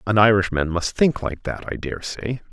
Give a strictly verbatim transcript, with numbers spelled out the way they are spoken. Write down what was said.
An Irishman must think like that, I dare say.